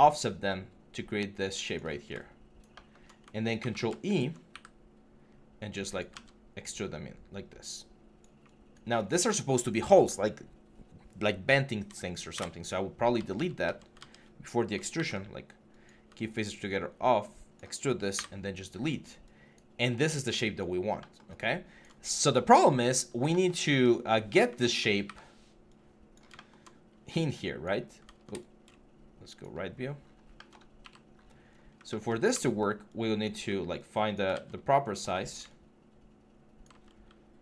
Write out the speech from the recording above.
offset them to create this shape right here. And then Control E and just like extrude them in like this. Now these are supposed to be holes, like venting things or something. So I would probably delete that before the extrusion, like keep faces together off, extrude this, and then just delete. And this is the shape that we want, okay? So the problem is we need to get this shape in here, right? Oh, let's go right view. So for this to work, we'll need to like find the proper size.